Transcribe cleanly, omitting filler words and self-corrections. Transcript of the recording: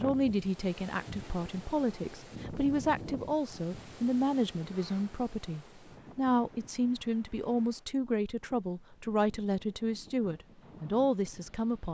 Not only did he take an active part in politics, but he was active also in the management of his own property. Now it seems to him to be almost too great a trouble to write a letter to his steward, and all this has come upon